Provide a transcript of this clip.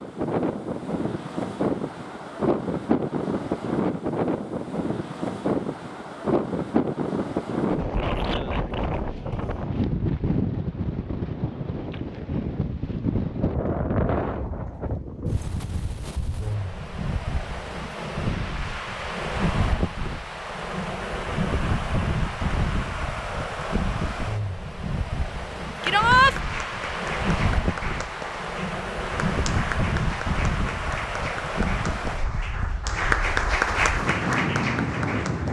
(no speech)